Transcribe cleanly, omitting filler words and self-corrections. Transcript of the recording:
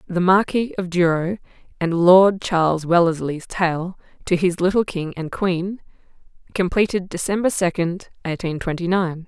the Marquis of Douro and Lord Charles Wellesley's Tale to his Little King and Queen, completed December 2nd, 1829.